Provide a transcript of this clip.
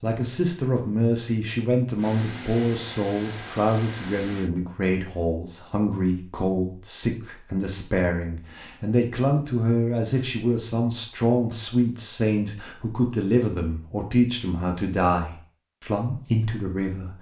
Like a sister of mercy, she went among the poor souls crowded together in the great halls, hungry, cold, sick and despairing, and they clung to her as if she were some strong, sweet saint who could deliver them or teach them how to die. Flung into the river,